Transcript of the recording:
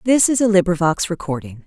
This is a LibriVox recording.